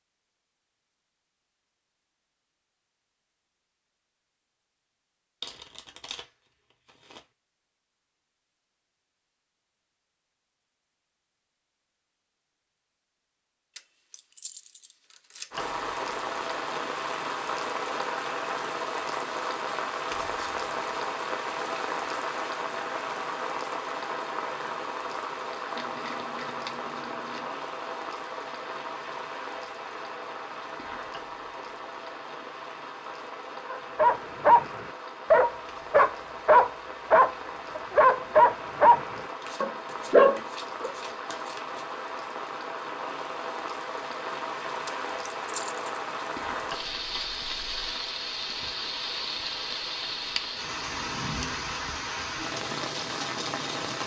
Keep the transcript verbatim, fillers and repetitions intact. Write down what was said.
(no speech)